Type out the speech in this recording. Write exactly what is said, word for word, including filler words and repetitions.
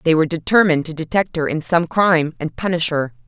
They were determined to detect her in some crime and punish her.